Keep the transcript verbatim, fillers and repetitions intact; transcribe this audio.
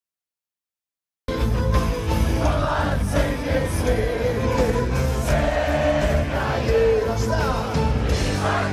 (no speech)